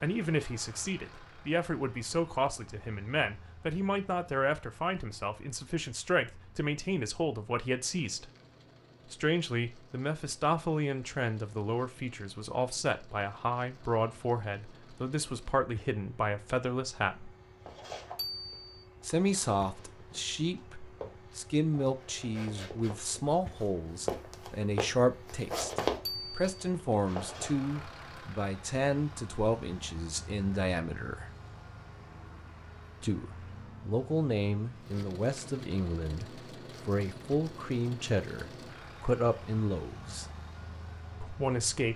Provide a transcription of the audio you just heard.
And even if he succeeded, the effort would be so costly to him and men that he might not thereafter find himself in sufficient strength to maintain his hold of what he had seized. Strangely, the Mephistophelian trend of the lower features was offset by a high, broad forehead, though this was partly hidden by a featherless hat. Semi-soft, sheep skim milk cheese with small holes and a sharp taste. Preston forms 2 by 10 to 12 inches in diameter. 2. Local name in the west of England for a full cream cheddar put up in loaves. One escape